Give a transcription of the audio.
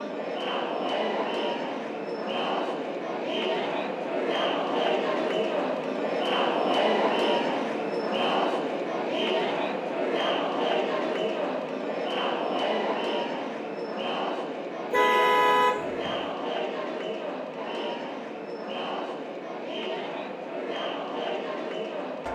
(no speech)